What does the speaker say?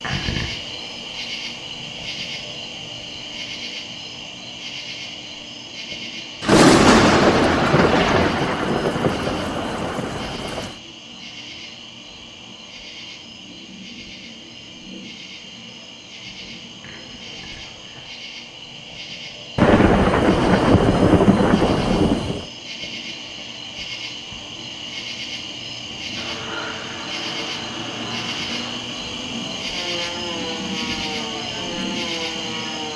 (no speech)